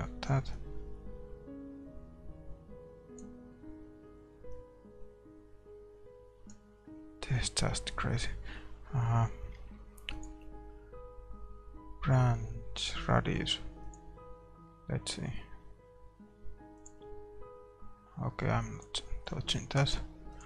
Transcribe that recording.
Tehát this just crazy. Branch radius. Let's see. Okay, I'm not touching that.